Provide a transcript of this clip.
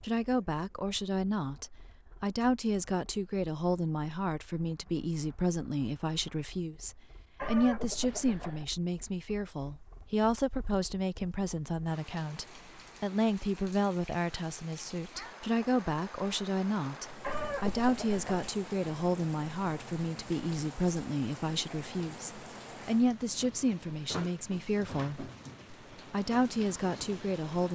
Should I go back, or should I not? I doubt he has got too great a hold on my heart for me to be easy presently if I should refuse. And yet this gipsy information makes me fearful." He also proposed to make him presents on that account. At length he prevailed with Aretas in his suit. "Should I go back, or should I not? I doubt he has got too great a hold on my heart for me to be easy presently if I should refuse. And yet this gipsy information makes me fearful. I doubt he has got too great a hold